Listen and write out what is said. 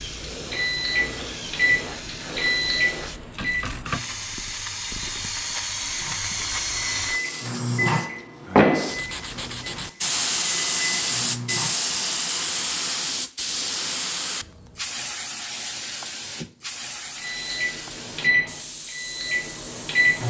(no speech)